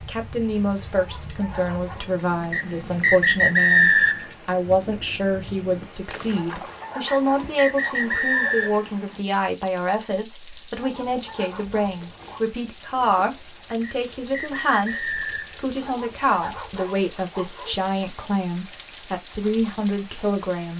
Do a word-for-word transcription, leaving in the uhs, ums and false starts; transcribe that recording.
Captain Nemo's first concern was to revive this unfortunate man. I wasn't sure he would succeed. We shall not be able to improve the working of the eye by our efforts, but we can educate the brain. Repeat car, and take his little hand, put it on the car. The weight of this giant clam, at three hundred kilograms,